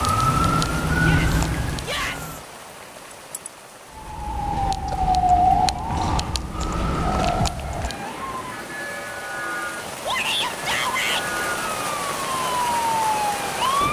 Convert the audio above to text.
(no speech)